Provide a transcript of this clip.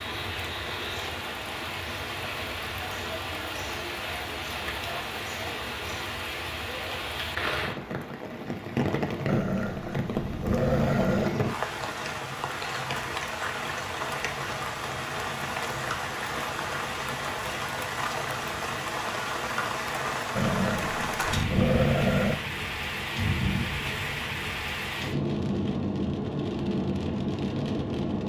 (no speech)